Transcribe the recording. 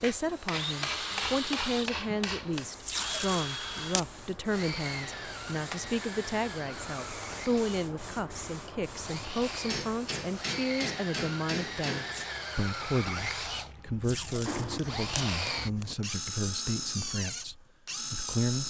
They set upon him 20 pairs of hands at least, strong, rough, determined hands, not to speak of the Tagrags' help, who went in with cuffs and kicks and pokes and taunts and cheers and a demonic dance. By Cordier conversed for a considerable time on the subject of her estates in France, with clearness